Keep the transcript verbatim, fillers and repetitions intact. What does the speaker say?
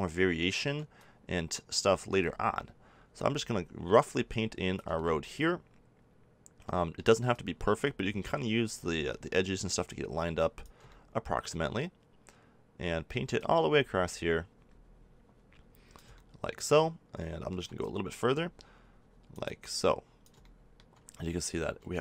more variation and stuff later on. So I'm just going to roughly paint in our road here. Um, it doesn't have to be perfect, but you can kind of use the, uh, the edges and stuff to get it lined up approximately. And paint it all the way across here, like so. And I'm just going to go a little bit further, like so. And you can see that we